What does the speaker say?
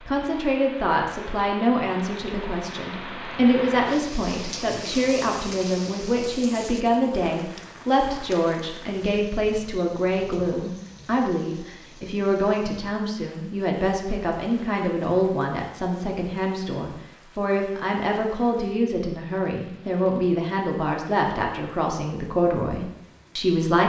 Concentrated thought supplied no answer to the question, and it was at this point that the cheery optimism with which he had begun the day left George and gave place to a grey gloom. "I believe, if you are going to town soon, you had best pick up any kind of an old one at some second hand store, for if I'm ever called to use it in a hurry, there won't be the handle bars left after crossing the corduroy." She was like